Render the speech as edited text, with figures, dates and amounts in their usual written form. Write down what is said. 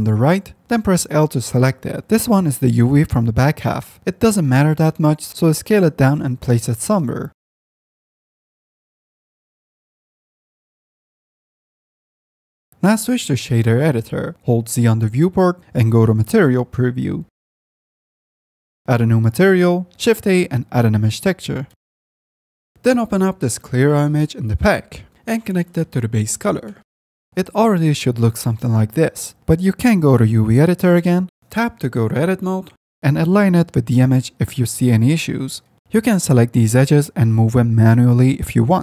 On the right, then press L to select it. This one is the UV from the back half. It doesn't matter that much, so scale it down and place it somewhere. Now switch to Shader Editor, hold Z on the viewport and go to Material Preview. Add a new material, Shift A and add an image texture. Then open up this clear image in the pack and connect it to the base color. It already should look something like this, but you can go to UV Editor again, tap to go to Edit Mode, and align it with the image if you see any issues. You can select these edges and move them manually if you want.